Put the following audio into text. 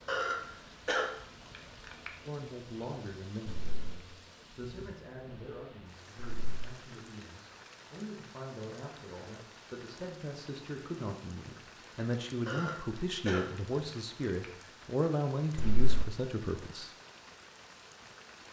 Or like longer than minutes even. The servants add in their arguments to her impassioned appeals, only to find out after all that the steadfast sister could not be moved, and that she would not propitiate the horse's spirit or allow money to be used for such a purpose.